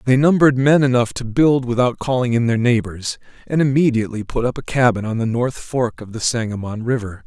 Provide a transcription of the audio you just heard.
They numbered men enough to build without calling in their neighbors, and immediately put up a cabin on the North Fork of the Sangamon River.